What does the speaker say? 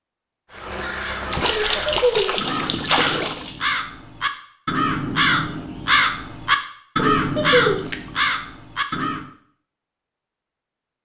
(no speech)